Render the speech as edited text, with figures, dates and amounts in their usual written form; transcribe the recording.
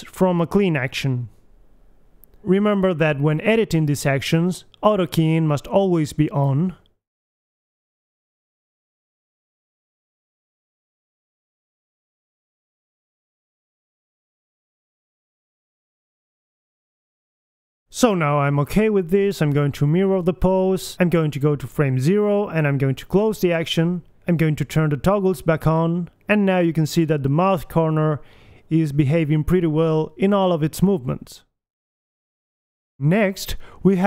from a clean action. Remember that when editing these actions, auto keying must always be on. So now I'm okay with this. I'm going to mirror the pose. I'm going to go to frame 0 and I'm going to close the action. I'm going to turn the toggles back on. And now you can see that the mouth corner is behaving pretty well in all of its movements. Next, we have